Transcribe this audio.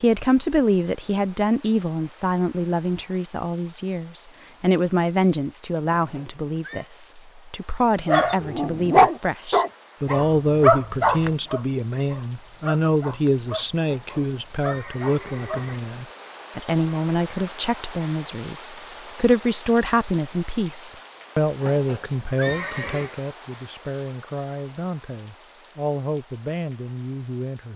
He had come to believe that he had done evil in silently loving Teresa all these years, and it was my vengeance to allow him to believe this, to prod him ever to believe it afresh. But although he pretends to be a man, I know that he is a snake who has power to look like a man. At any moment I could have checked their miseries, could have restored happiness and peace. I felt rather compelled to take up the despairing cry of Dante, "All hope abandon, you who enter